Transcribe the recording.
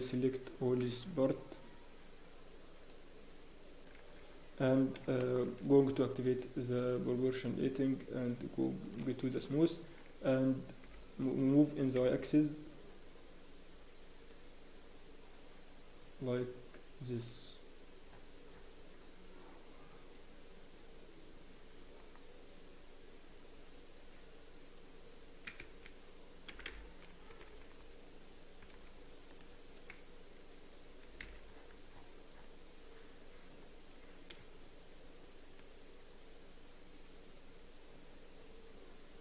select all sport and going to activate the proportion editing and go to the smooth and move in the y-axis like this.